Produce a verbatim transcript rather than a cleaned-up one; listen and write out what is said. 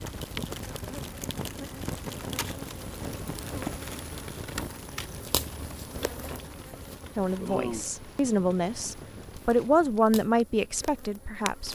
Tone of voice. Reasonableness. But it was one that might be expected, perhaps,